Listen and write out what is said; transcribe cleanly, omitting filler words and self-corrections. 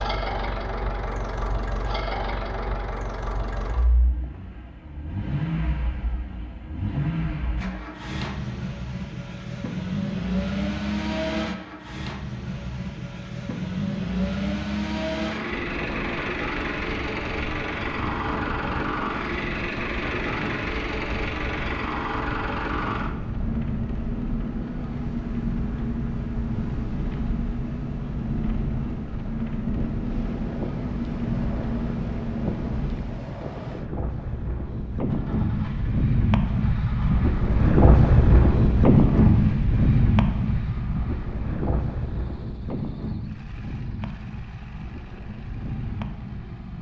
(no speech)